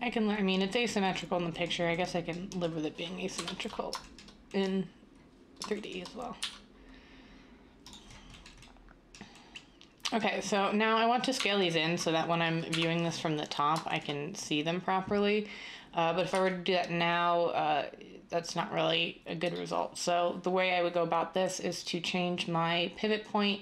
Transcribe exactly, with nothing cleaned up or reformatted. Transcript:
I can, I mean, it's asymmetrical in the picture. I guess I can live with it being asymmetrical in three D as well. Okay, so now I want to scale these in so that when I'm viewing this from the top, I can see them properly. Uh, but if I were to do that now, uh, that's not really a good result. So the way I would go about this is to change my pivot point